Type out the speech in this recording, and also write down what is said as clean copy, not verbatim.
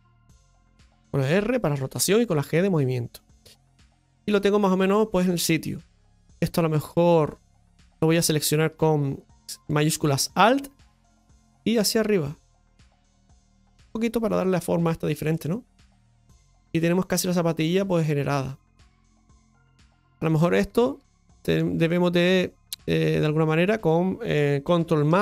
Con el R para rotación y con la G de movimiento. Y lo tengo más o menos pues en el sitio. Esto a lo mejor lo voy a seleccionar con mayúsculas Alt y hacia arriba. Un poquito para darle la forma a esta diferente, ¿no? Y tenemos casi la zapatilla pues generada. A lo mejor esto debemos de alguna manera con Control más